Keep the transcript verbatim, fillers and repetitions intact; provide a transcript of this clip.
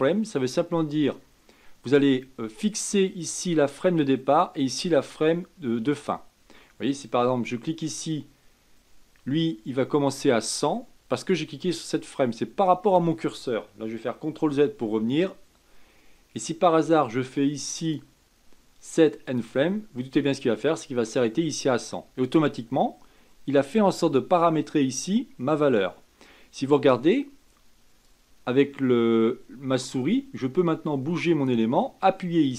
frame, ça veut simplement dire, vous allez fixer ici la frame de départ et ici la frame de, de fin. Vous voyez, si par exemple je clique ici, lui il va commencer à cent, parce que j'ai cliqué sur cette frame, c'est par rapport à mon curseur. Là je vais faire contrôle Z pour revenir. Et si par hasard je fais ici set end frame, vous doutez bien ce qu'il va faire, c'est qu'il va s'arrêter ici à cent. Et automatiquement, il a fait en sorte de paramétrer ici ma valeur. Si vous regardez, avec le, ma souris, je peux maintenant bouger mon élément, appuyer ici.